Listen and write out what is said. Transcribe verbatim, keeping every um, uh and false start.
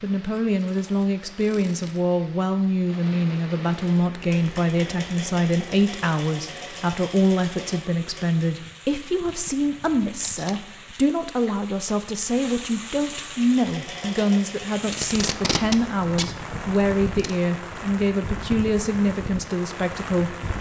But Napoleon, with his long experience of war, well knew the meaning of a battle not gained by the attacking side in eight hours, after all efforts had been expended. "If you have seen amiss, sir, do not allow yourself to say what you don't know." Guns that had not ceased for ten hours wearied the ear and gave a peculiar significance to the spectacle.